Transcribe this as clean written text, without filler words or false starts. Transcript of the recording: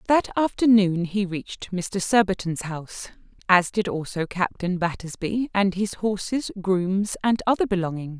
That afternoon he reached Mr. Surbiton's house, as did also Captain Battersby and his horses, grooms, and other belongings.